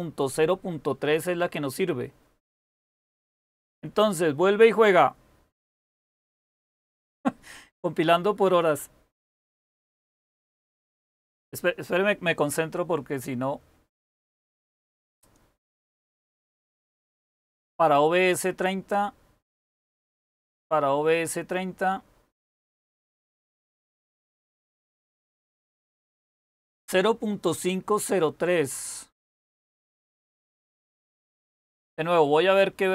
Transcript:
0.3 es la que nos sirve. Entonces, vuelve y juega. Compilando por horas. Espéreme, me concentro porque si no... Para OBS 30... Para OBS 30... 0.503. De nuevo, voy a ver qué